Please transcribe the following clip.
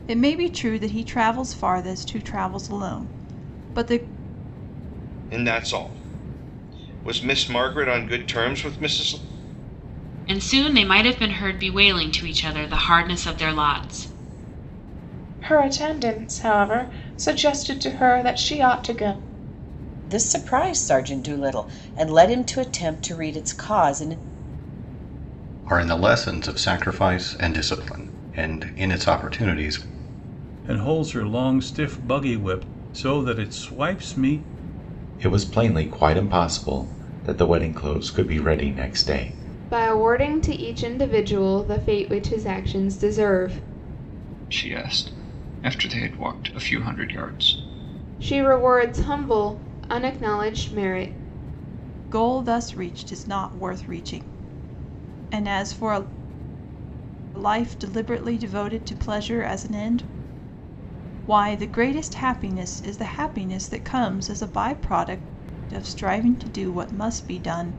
It may be true that he travels farthest who travels alone, but And that's all. Was Miss Margaret on good terms with Mrs. And soon they might have been heard bewailing to each other the hardness of their lots. Her attendants, however, suggested to her that she ought to go. This surprised Sergeant Doolittle, and led him to attempt to read its cause are in the lessons of sacrifice and discipline, and in its opportunities, and holds her long stiff buggy whip so that it swipes me. It was plainly quite impossible that the wedding clothes could be ready next day. By awarding to each individual the fate which his actions deserve, she asked, after they had walked a few hundred yards. She rewards humble, unacknowledged merit. Goal thus reached is not worth reaching. And as for a life deliberately devoted to pleasure as an end, why, the greatest happiness is the happiness that comes as a byproduct of striving to do what must be done